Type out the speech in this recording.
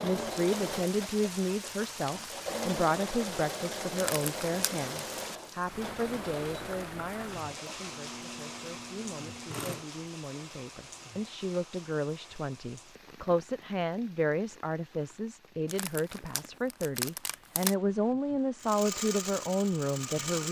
Miss Freed attended to his needs herself and brought up his breakfast with her own fair hand, happy for the day to admire Logic converse with her for a few moments before reading the morning paper. And she looked a girlish 20. Close at hand, various artifices aided her to pass for 30, and it was only in the solitude of her own room that her